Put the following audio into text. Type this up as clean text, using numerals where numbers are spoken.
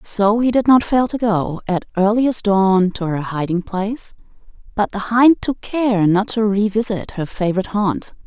So he did not fail to go at earliest dawn to her hiding place, but the hind took care not to revisit her favorite haunt.